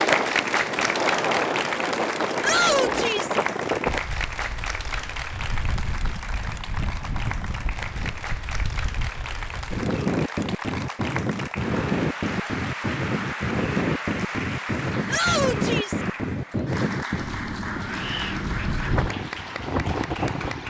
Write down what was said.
Oh, Jesus. Oh, Jesus.